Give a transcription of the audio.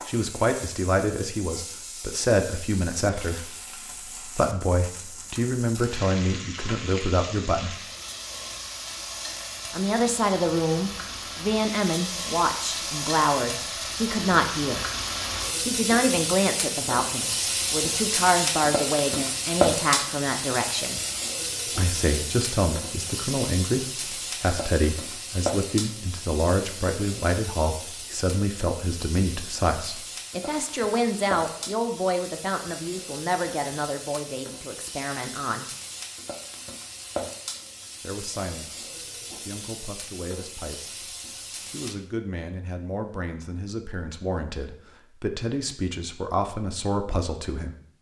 She was quite as delighted as he was, but said a few minutes after, "Button boy, do you remember telling me you couldn't live without your button?" On the other side of the room, Van Emmon watched and glowered. He could not hear. He did not even glance at the balcony, where the 2 cars barred the way against any attack from that direction. "I say, just tell me, is the Colonel angry?" asked Teddy, as looking into the large, brightly lighted hall, he suddenly felt his diminutive size. "If Esther wins out, the old boy with the Fountain of Youth will never get another boy baby to experiment on." There was silence. The uncle puffed away at his pipe. He was a good man and had more brains than his appearance warranted, but Teddy's speeches were often a sore puzzle to him.